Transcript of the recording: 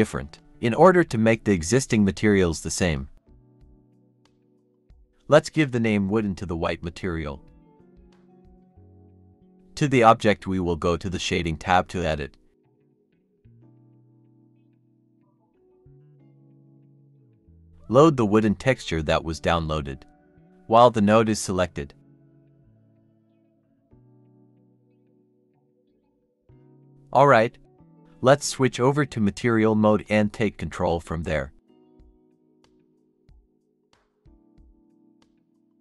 different, in order to make the existing materials the same. Let's give the name wooden to the white material. To the object we will go to the Shading tab to edit. Load the wooden texture that was downloaded, while the node is selected. Alright, let's switch over to material mode and take control from there.